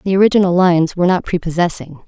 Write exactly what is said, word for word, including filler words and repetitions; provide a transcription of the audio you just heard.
The original lines were not prepossessing.